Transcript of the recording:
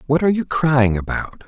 What are you crying about?